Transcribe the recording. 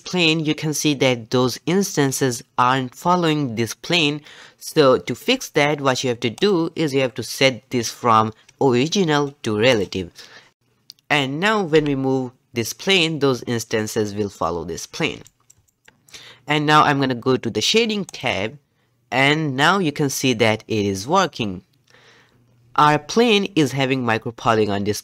plane, you can see that those instances aren't following this plane. So to fix that, what you have to do is you have to set this from original to relative. And now when we move this plane, those instances will follow this plane. And now I'm going to go to the shading tab, and now you can see that it is working. Our plane is having micropolygon